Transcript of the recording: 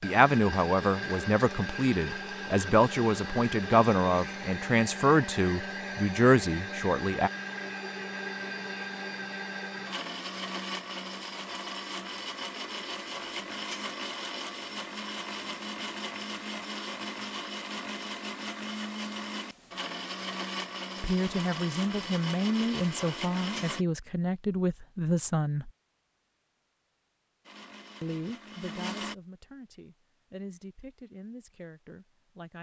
The avenue, however, was never completed, as Belcher was appointed governor of and transferred to New Jersey shortly after. Appear to have resembled him mainly insofar as he was connected with the sun. The goddess of maternity, and is depicted in this character, like